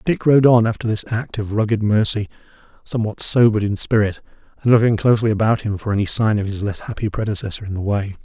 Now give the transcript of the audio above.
Dick rode on after this act of rugged mercy, somewhat sobered in spirit, and looking closely about him for any sign of his less happy predecessor in the way.